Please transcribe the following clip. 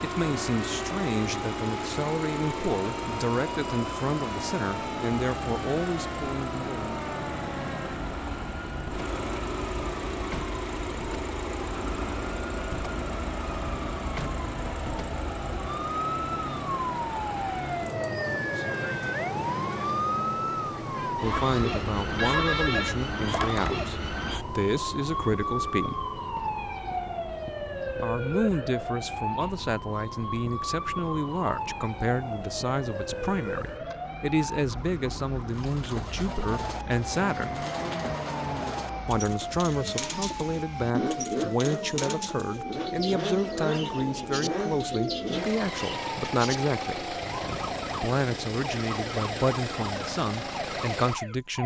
It may seem strange that an accelerating pull directed in front of the center and therefore always pulling below. We'll find it about 1 revolution in 3 hours. This is a critical speed. Our moon differs from other satellites in being exceptionally large compared with the size of its primary. It is as big as some of the moons of Jupiter and Saturn. Modern astronomers have calculated back when it should have occurred, and the observed time agrees very closely with the actual, but not exactly. Planets originated by budding from the Sun, in contradiction